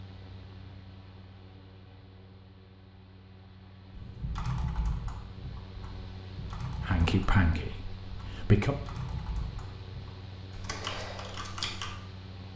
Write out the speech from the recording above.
Hanky Panky.